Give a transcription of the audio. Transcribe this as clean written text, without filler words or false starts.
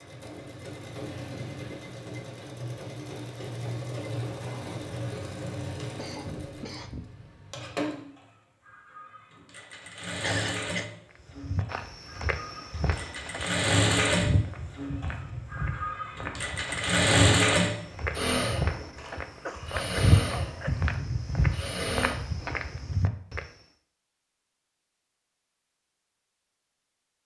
(no speech)